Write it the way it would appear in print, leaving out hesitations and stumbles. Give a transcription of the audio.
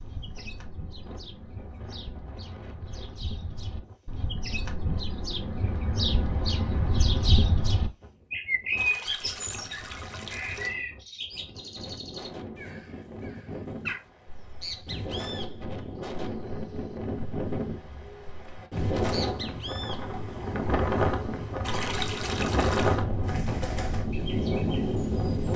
(no speech)